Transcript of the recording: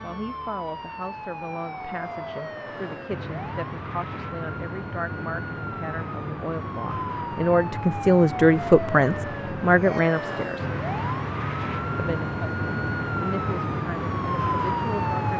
While he followed, the house served along the passage and through the kitchen, stepping cautiously on every dark mark and pattern of the oilcloth, in order to conceal his dirty footprints. Margaret ran upstairs. The minute was behind her, and his habitual drunkard